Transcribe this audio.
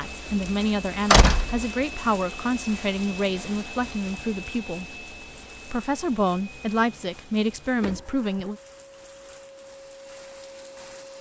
and of many other animals, has a great power of concentrating the rays and reflecting them through the pupil. Professor Bohn, at Leipzig, made experiments proving it